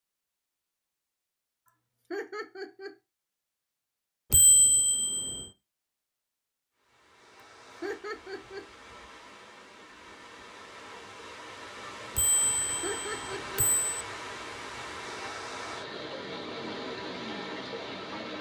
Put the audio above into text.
(no speech)